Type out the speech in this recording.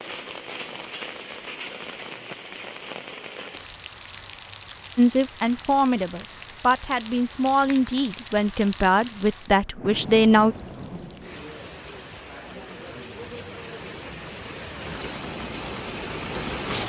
And formidable, but had been small indeed when compared with that which they now